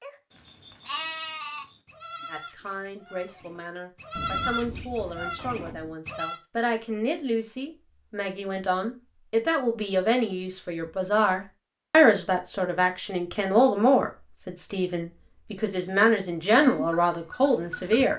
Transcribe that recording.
That kind, graceful manner by someone taller and stronger than oneself. But I can knit, Lucy, Maggie went on, if that will be of any use for your bazaar. Requires that sort of action in Ken all the more, said Stephen, because his manners in general are rather cold and severe.